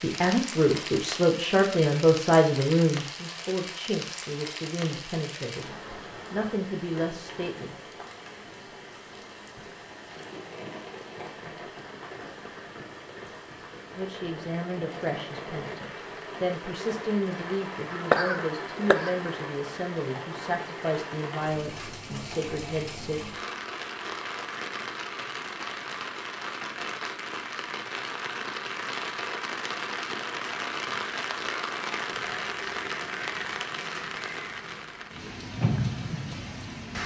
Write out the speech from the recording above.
The attic roof, which sloped sharply on both sides of the room, seemed full of chinks through which the wind penetrated. Nothing could be less stately. Which he examined afresh his penitent. Then, persisting in the belief that he was one of those timid members of the assembly who sacrificed the inviolate and sacred headset,